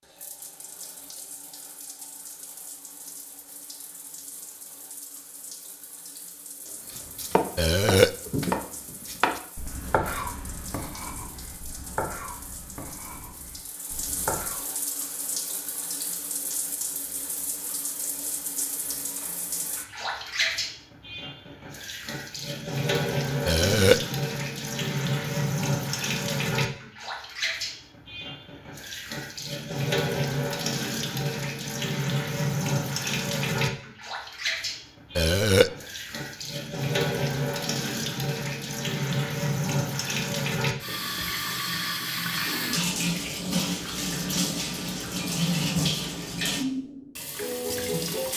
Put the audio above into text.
(no speech)